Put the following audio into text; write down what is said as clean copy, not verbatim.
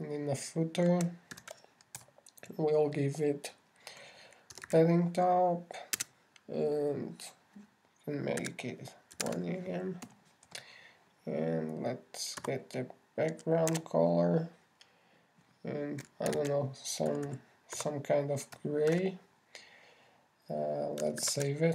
And in the footer, we'll give it padding top, and make it 1 again. And let's get the background color, and I don't know, some kind of gray. Let's save it.